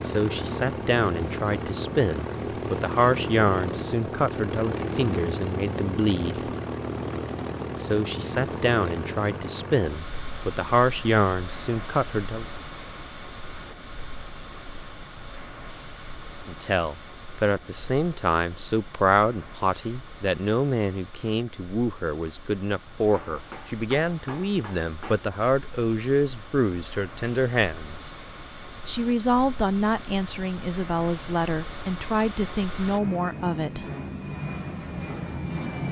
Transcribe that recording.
So she sat down and tried to spin, but the harsh yarn soon cut her delicate fingers and made them bleed. So she sat down and tried to spin, but the harsh yarn soon cut her but at the same time so proud and haughty that no man who came to woo her was good enough for her. She began to weave them, but the hard osiers bruised her tender hands. She resolved on not answering Isabella's letter, and tried to think no more of it.